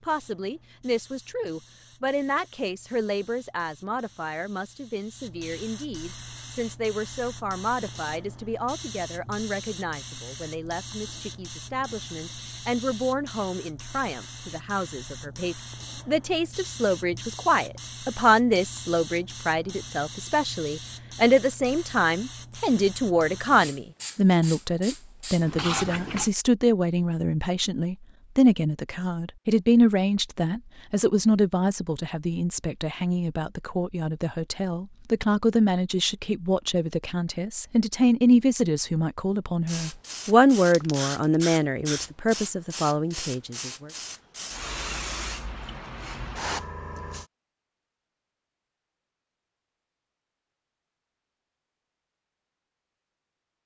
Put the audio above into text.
Possibly this was true, but in that case her labors as modifier must have been severe indeed, since they were so far modified as to be altogether unrecognizable when they left Miss Chickie's establishment and were borne home in triumph to the houses of her patrons. The taste of Slowbridge was quiet. Upon this Slowbridge prided itself especially, and at the same time tended toward economy. The man looked at it, then at the visitor, as he stood there waiting rather impatiently, then again at the card. It had been arranged that, as it was not advisable to have the inspector hanging about the courtyard of the hotel, the clerk or the manager should keep watch over the Countess and detain any visitors who might call upon her. One word more on the manner in which the purpose of the following pages is worked.